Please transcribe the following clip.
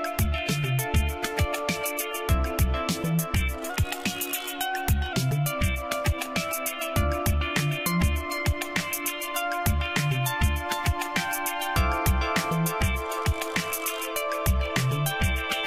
(no speech)